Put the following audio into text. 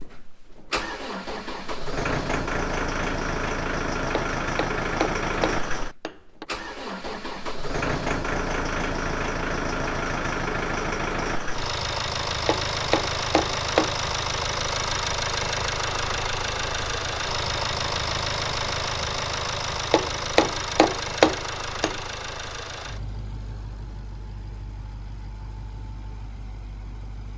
(no speech)